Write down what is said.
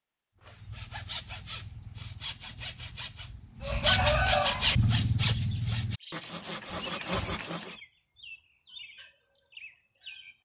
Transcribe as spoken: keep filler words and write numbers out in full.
(no speech)